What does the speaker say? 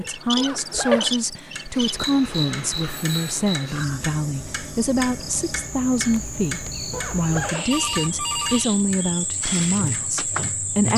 Its highest sources to its confluence with the Merced in the valley is about 6,000 feet, while the distance is only about 10 miles.